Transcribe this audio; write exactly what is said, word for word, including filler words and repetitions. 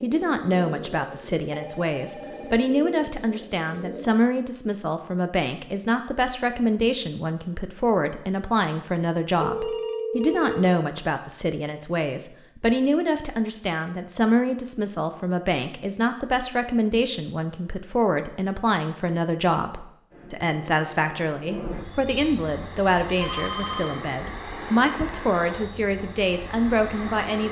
He did not know much about the city and its ways, but he knew enough to understand that summary dismissal from a bank is not the best recommendation one can put forward in applying for another job. He did not know much about the city and its ways, but he knew enough to understand that summary dismissal from a bank is not the best recommendation one can put forward in applying for another job. To end satisfactorily, for the invalid, though out of danger, was still in bed, Mike looked forward to a series of days unbroken by any